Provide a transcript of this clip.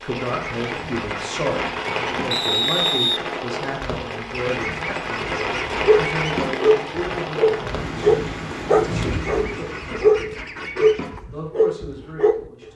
could not make it even sorry, because the monkey was happy and enjoyed it. Though of course it was very